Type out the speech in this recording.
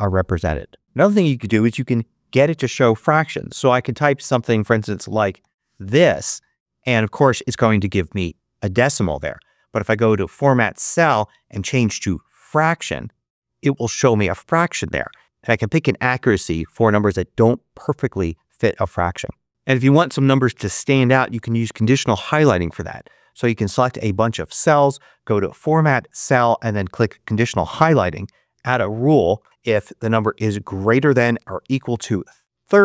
are represented. Another thing you could do is you can get it to show fractions. So I can type something, for instance, like this, and of course it's going to give me a decimal there. But if I go to Format Cell and change to fraction, it will show me a fraction there. And I can pick an accuracy for numbers that don't perfectly fit a fraction. And if you want some numbers to stand out, you can use conditional highlighting for that. So you can select a bunch of cells, go to Format Cell, and then click Conditional Highlighting. Add a rule if the number is greater than or equal to